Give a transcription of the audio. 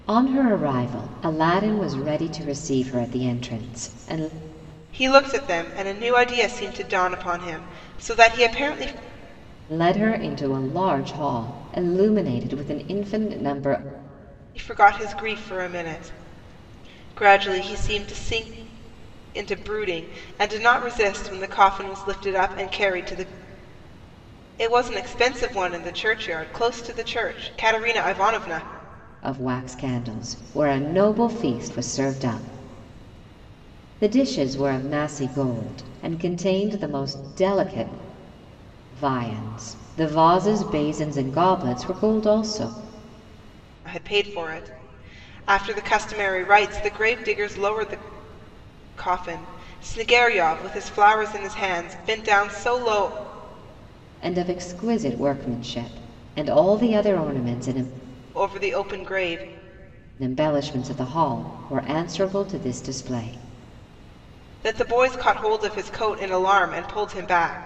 On her arrival, Aladdin was ready to receive her at the entrance, and he looked at them, and a new idea seemed to dawn upon him, so that he apparently led her into a large hall, illuminated with an infinite number. He forgot his grief for a minute. Gradually he seemed to sink into brooding, and did not resist when the coffin was lifted up and carried to the... It was an expensive one in the churchyard, close to the church. Katerina Ivanovna of wax candles, where a noble feast was served up. The dishes were of massy gold, and contained the most delicate viands. The vases, basins, and goblets were gold also. I had paid for it. After the customary rites, the grave diggers lowered the coffin. Snegiryov, with his flowers in his hands, bent down so low and of exquisite workmanship, and all the other ornaments over the open grave and embellishments of the hall were answerable to this display. That the boys caught hold of his coat in alarm and pulled him back.